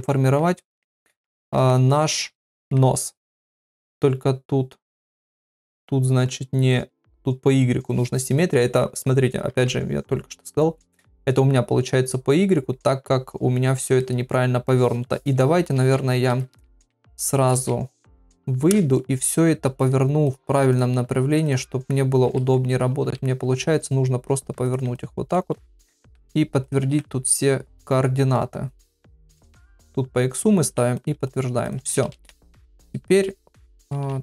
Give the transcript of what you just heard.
формировать наш нос. Только тут, значит, не... Тут по Y нужна симметрия. Это, смотрите, опять же, я только что сказал, это у меня получается по Y, так как у меня все это неправильно повернуто. И давайте, наверное, я сразу выйду и все это поверну в правильном направлении, чтобы мне было удобнее работать. Мне получается, нужно просто повернуть их вот так вот и подтвердить тут все координаты. Тут по X мы ставим и подтверждаем. Все. Теперь